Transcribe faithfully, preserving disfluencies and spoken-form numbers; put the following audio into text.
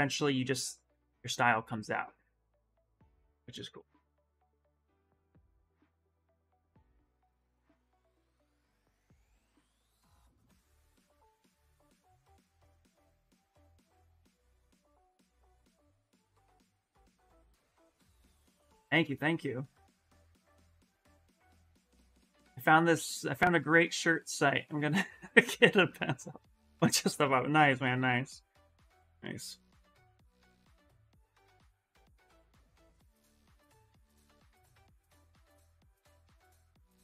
eventually you just, your style comes out, which is cool. Thank you, thank you. I found this, I found a great shirt site. I'm gonna get a pencil. Bunch of stuff up. Nice, man, nice. Nice.